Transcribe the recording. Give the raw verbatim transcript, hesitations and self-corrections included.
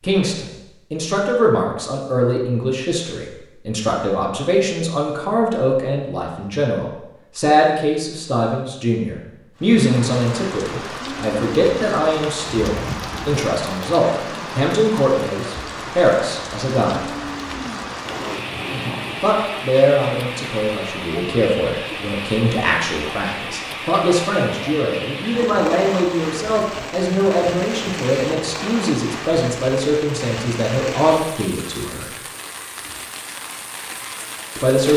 Kingston. Instructive remarks on early English history. Instructive observations on carved oak and life in general. Sad case of Stuyvesant Junior Musings on antiquity. I forget that I am still. Interesting result. Hampton Court Maze. Paris as a guide. But there I went to claim I should really care for it when it came to actual practice. Thoughtless friends jeering, and even my landlady herself has no admiration for it and excuses its presence by the circumstances that her aunt gave it to her. By the